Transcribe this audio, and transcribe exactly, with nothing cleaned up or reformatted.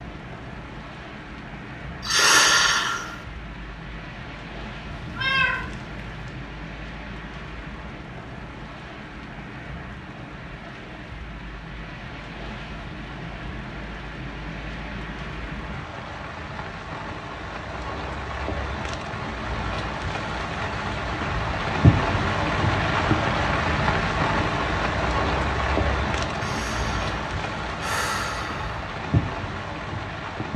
(no speech)